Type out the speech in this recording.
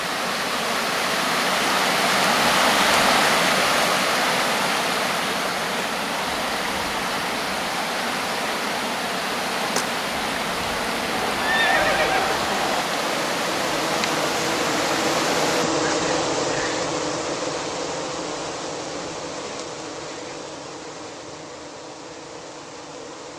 (no speech)